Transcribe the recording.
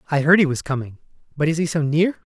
I heard he was coming, but is he so near?